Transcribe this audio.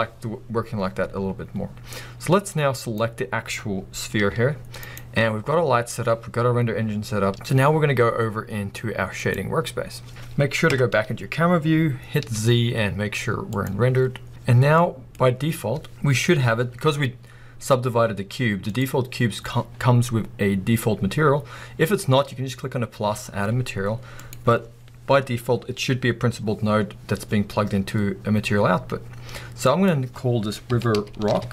working like that a little bit more. So let's now select the actual sphere here, and we've got our light set up, we've got our render engine set up. So now we're going to go over into our shading workspace. Make sure to go back into your camera view, hit Z, and make sure we're in rendered. And now by default, we should have it, because we subdivided the cube, the default cubes comes with a default material. If it's not, you can just click on a plus, add a material, but by default, it should be a principled node that's being plugged into a material output. So I'm going to call this river rock.